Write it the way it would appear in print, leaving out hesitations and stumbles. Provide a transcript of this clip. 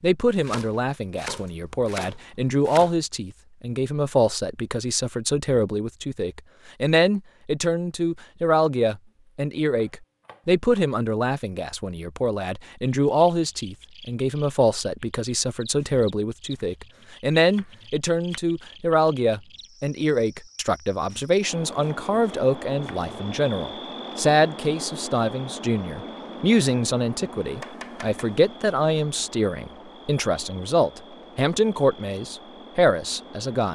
They put him under laughing gas 1 year, poor lad, and drew all his teeth, and gave him a false set because he suffered so terribly with toothache. And then it turned to neuralgia and earache. They put him under laughing gas 1 year, poor lad, and drew all his teeth, and gave him a false set because he suffered so terribly with toothache. And then it turned to neuralgia and earache. Instructive observations on carved oak and life in general. Sad case of Stuyvesant Jr. Musings on antiquity. I forget that I am steering. Interesting result. Hampton Court Maze. Harris as a guide.